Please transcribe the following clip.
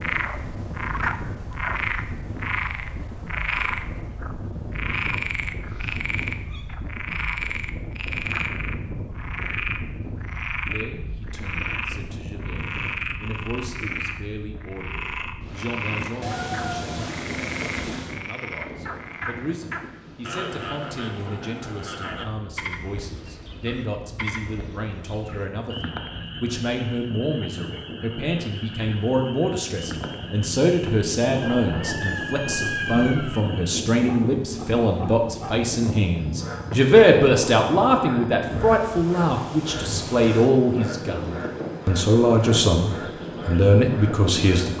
There he turned and said to Javert, in a voice that was barely audible: "Jean Valjean, I shall not permit you to speak to him otherwise, but listen." He said to Fantine in the gentlest and calmest of voices. Then Dot's busy little brain told her another thing, which made her more miserable. Her panting became more and more distressing, and so did her sad moans, and flecks of foam from her straining lips fell on Dot's face and hands. Javert burst out laughing with that frightful laugh which displayed all his gall. "And so large a sum, and earn it because he is the